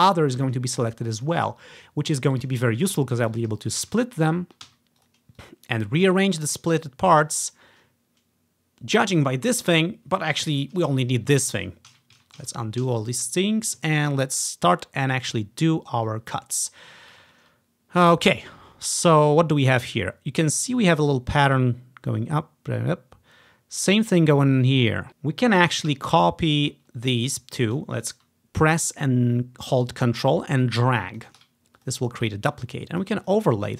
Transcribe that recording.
other is going to be selected as well, which is going to be very useful because I'll be able to split them and rearrange the splitted parts, judging by this thing, but actually we only need this thing. Let's undo all these things and let's start and actually do our cuts. Okay, so what do we have here? You can see we have a little pattern going up, up. Same thing going here. We can actually copy these two. Let's press and hold Control and drag. This will create a duplicate, and we can overlay